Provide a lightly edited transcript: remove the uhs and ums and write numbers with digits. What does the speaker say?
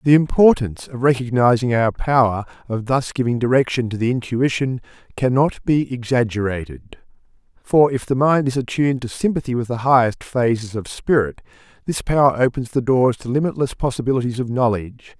The importance of recognizing our power of thus giving direction to the intuition cannot be exaggerated. For if the mind is attuned to sympathy with the highest phases of spirit, this power opens the doors to limitless possibilities of knowledge,